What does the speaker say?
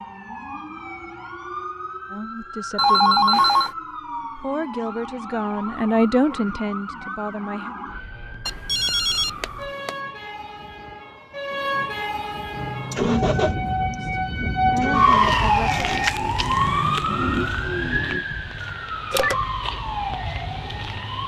Deceptive neatness. Poor Gilbert is gone, and I don't intend to bother my head.